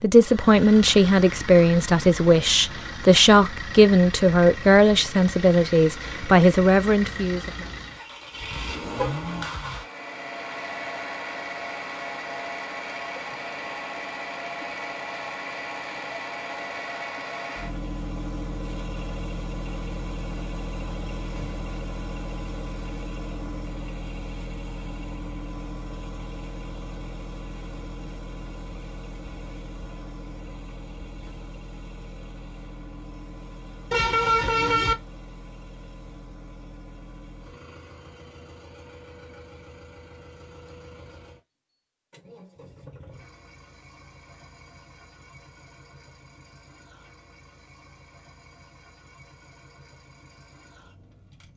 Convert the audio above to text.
The disappointment she had experienced at his wish, the shock given to her girlish sensibilities by his irreverent views of